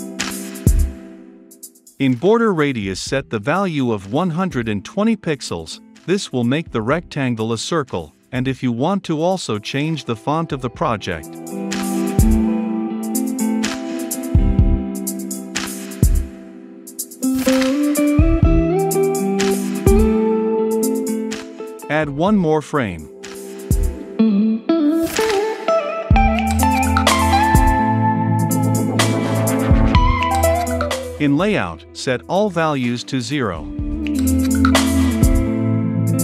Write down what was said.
In border radius, set the value of 120 pixels. This will make the rectangle a circle, and if you want to also change the font of the project. Add one more frame. In layout, set all values to 0.